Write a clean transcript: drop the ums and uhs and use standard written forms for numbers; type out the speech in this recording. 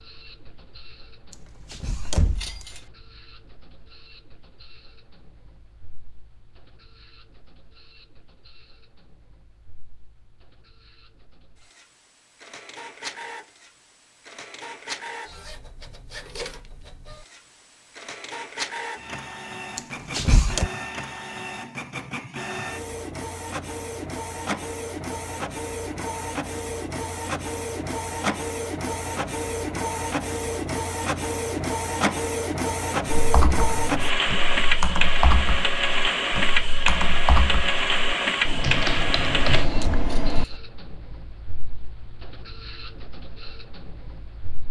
(no speech)